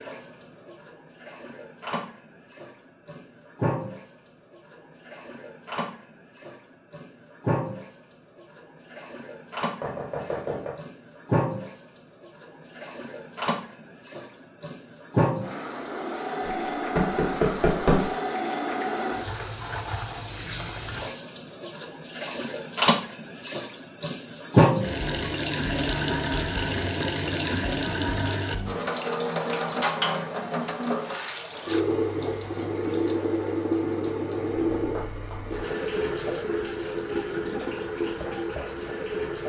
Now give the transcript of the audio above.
(no speech)